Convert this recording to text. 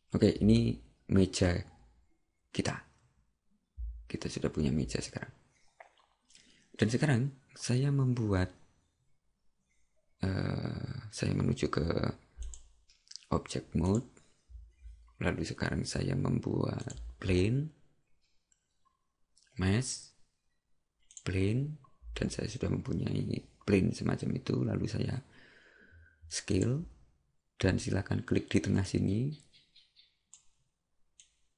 Oke, ini meja kita. Kita sudah punya meja sekarang. Dan sekarang saya saya menuju ke object mode. Lalu sekarang saya membuat plane, mesh, plane, dan saya sudah mempunyai plane semacam itu. Lalu saya scale, dan silakan klik di tengah sini